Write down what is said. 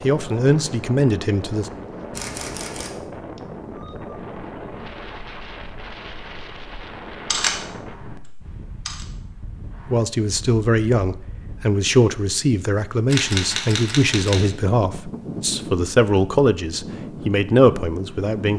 He often earnestly commended him to the... whilst he was still very young, and was sure to receive their acclamations and good wishes on his behalf. For the several colleges, he made no appointments without being